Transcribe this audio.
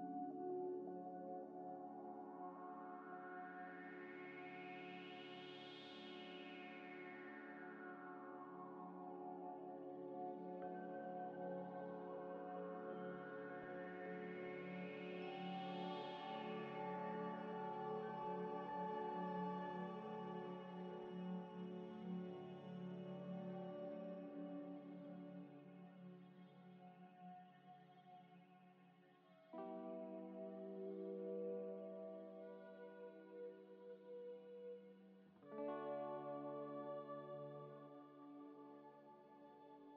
(no speech)